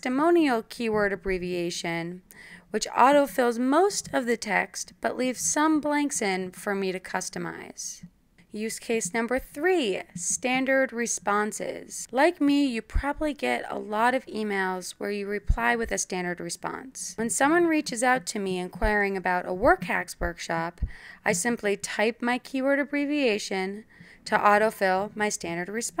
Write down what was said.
testimonial keyword abbreviation, which autofills most of the text but leaves some blanks in for me to customize. Use case number 3, standard responses. Like me, you probably get a lot of emails where you reply with a standard response. When someone reaches out to me inquiring about a WorkHacks workshop, I simply type my keyword abbreviation to autofill my standard response.